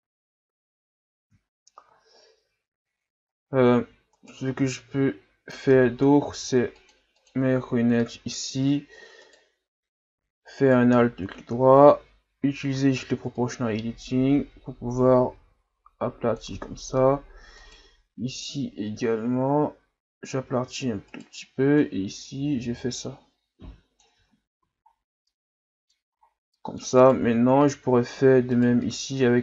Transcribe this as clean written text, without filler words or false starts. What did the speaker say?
Ce que je peux faire d'autre, c'est mettre une edge ici, faire un alt clic droit, utiliser le proportional editing pour pouvoir aplatir comme ça. Ici également, j'aplatis un tout petit peu et ici j'ai fait ça. Comme ça, maintenant je pourrais faire de même ici avec